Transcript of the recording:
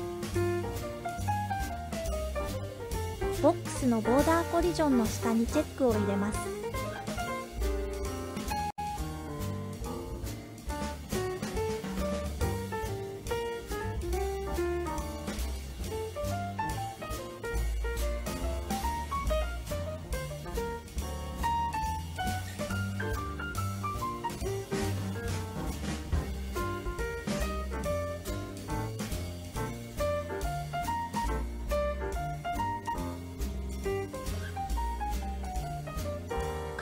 ボックスのボーダーコリジョンの下にチェックを入れます。